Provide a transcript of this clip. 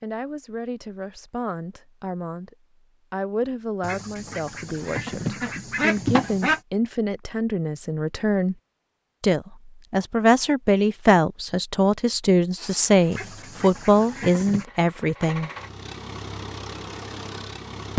And I was ready to respond, Armand. I would have allowed myself to be worshipped, and given infinite tenderness in return. Still, as Professor Billy Phelps has taught his students to say, football isn't everything.